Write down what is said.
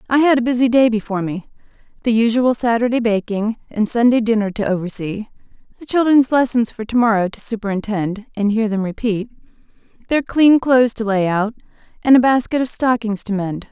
I had a busy day before me. The usual Saturday baking and Sunday dinner to oversee, the children's lessons for tomorrow to superintend and hear them repeat, their clean clothes to lay out, and a basket of stockings to mend.